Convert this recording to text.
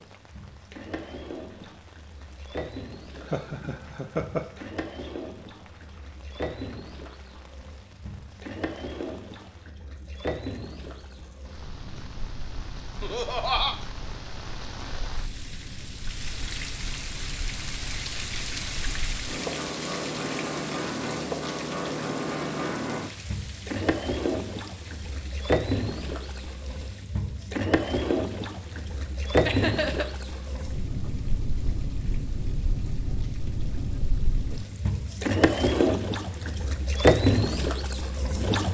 (no speech)